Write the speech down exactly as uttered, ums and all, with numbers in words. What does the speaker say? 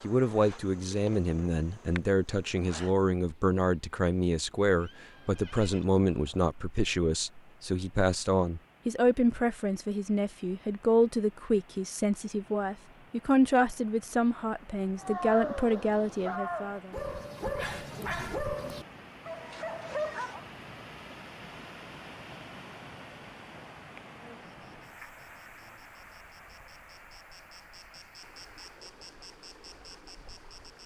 He would have liked to examine him then, and there touching his luring of Bernard to Crimea Square, but the present moment was not propitious, so he passed on. His open preference for his nephew had galled to the quick his sensitive wife, who contrasted with some heart pangs the gallant prodigality of her father.